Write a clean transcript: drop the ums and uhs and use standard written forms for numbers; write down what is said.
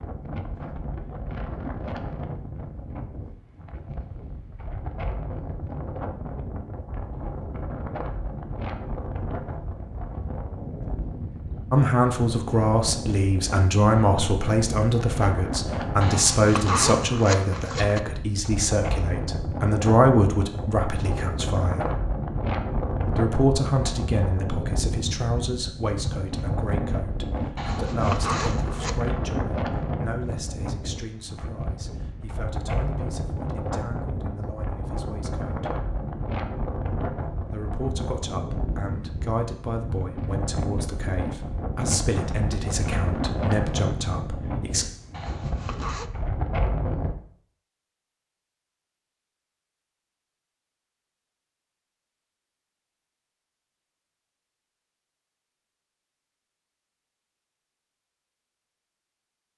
Some handfuls of grass, leaves and dry moss were placed under the faggots and disposed in such a way that the air could easily circulate, and the dry wood would rapidly catch fire. The reporter hunted again in the pockets of his trousers, waistcoat and greatcoat, and at last, with great joy, no less to his extreme surprise, he found a tiny piece of wood entangled in the lining of his waistcoat. The reporter got up and, guided by the boy, went towards the cave. As Spilett ended his account, Neb jumped up,